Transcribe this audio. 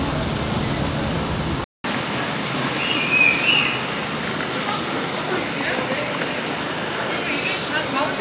(no speech)